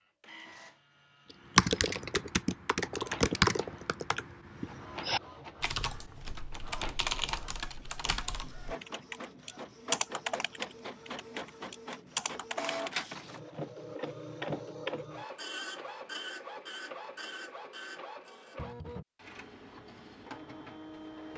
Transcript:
(no speech)